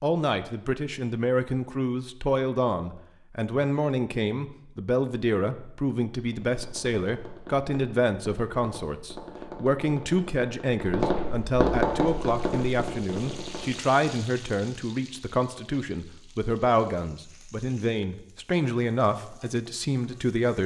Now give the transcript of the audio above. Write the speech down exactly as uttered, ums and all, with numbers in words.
All night the British and American crews toiled on, and when morning came, the Belvidera, proving to be the best sailor, got in advance of her consorts, working two kedge anchors until at two o'clock in the afternoon she tried in her turn to reach the Constitution with her bow guns, but in vain, strangely enough, as it seemed to the others.